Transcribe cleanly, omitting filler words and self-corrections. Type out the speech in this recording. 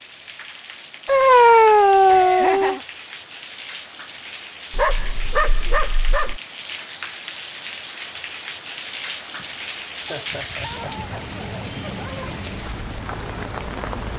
(no speech)